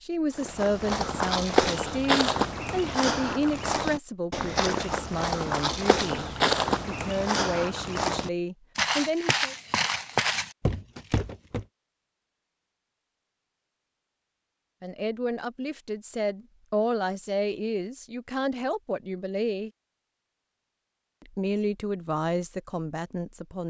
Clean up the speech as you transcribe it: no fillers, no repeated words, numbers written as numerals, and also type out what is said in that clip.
She was a servant of sound prestige, and had the inexpressible privilege of smiling on duty. He turned away sheepishly, and then he said and Edwin, uplifted, said, "All I say is, you can't help what you believe," merely to advise the combatants upon